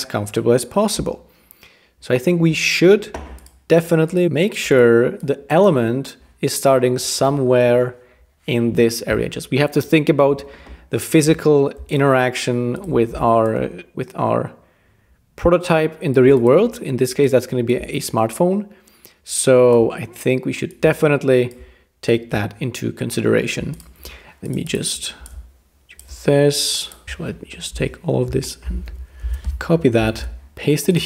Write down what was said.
comfortable as possible. So I think we should definitely make sure the element is starting somewhere in this area. Just we have to think about the physical interaction with our prototype in the real world. In this case, that's going to be a smartphone. So I think we should definitely take that into consideration. Let me just do this. Actually, let me just take all of this and copy that, paste it